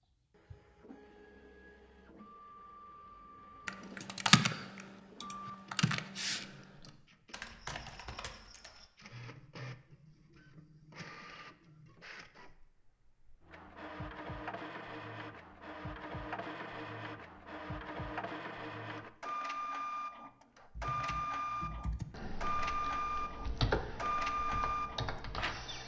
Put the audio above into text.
(no speech)